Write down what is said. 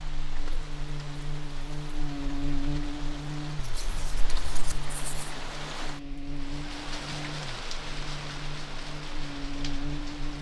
(no speech)